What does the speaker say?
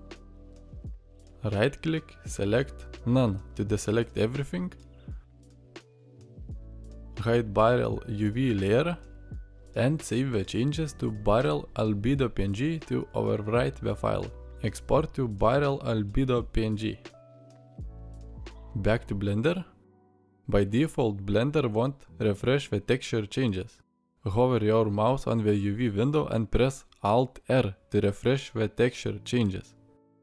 Right click, select None to deselect everything. Hide barrel UV layer and save the changes to barrel albedo PNG to overwrite the file. Export to barrel albedo PNG. Back to Blender. By default, Blender won't refresh the texture changes. Hover your mouse on the UV window and press Alt-R to refresh the texture changes.